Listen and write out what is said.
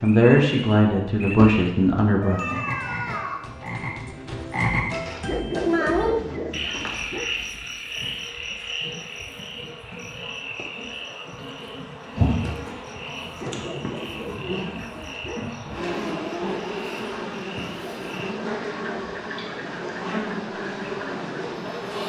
From there she glided to the bushes and underbrush.